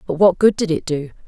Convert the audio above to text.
But what good did it do?